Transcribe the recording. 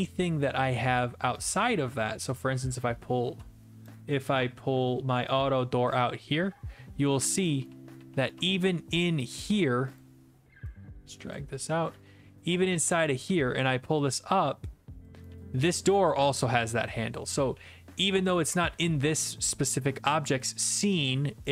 anything that I have outside of that. So for instance, if I pull my auto door out here, you will see that even in here, let's drag this out, even inside of here, and I pull this up, this door also has that handle. So even though it's not in this specific object's scene,